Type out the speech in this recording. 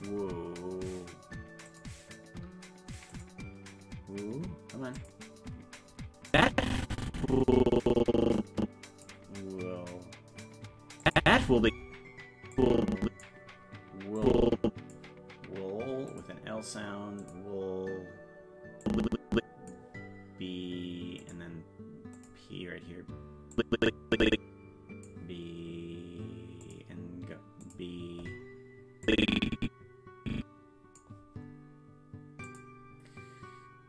Whoa. Ooh, come on. That will be wool with an L sound. Will be, and then P right here. B and go B.